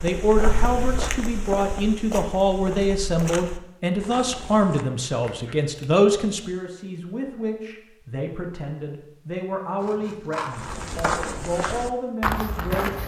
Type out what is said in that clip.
They ordered halberds to be brought into the hall where they assembled, and thus armed themselves against those conspiracies with which they pretended they were hourly threatened, while all the members read